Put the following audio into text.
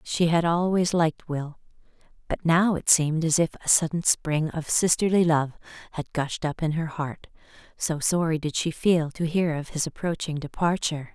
She had always liked Will, but now it seemed as if a sudden spring of sisterly love had gushed up in her heart, so sorry did she feel to hear of his approaching departure.